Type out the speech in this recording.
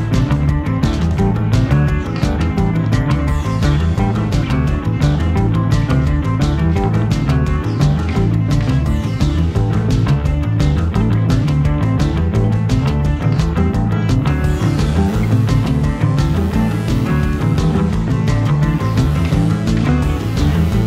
(no speech)